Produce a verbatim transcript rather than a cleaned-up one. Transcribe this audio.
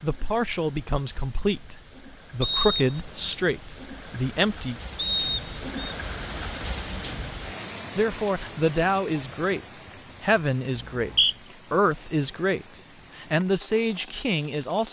The partial becomes complete, the crooked straight, the empty. Therefore the Tao is great, heaven is great, earth is great, and the sage king is also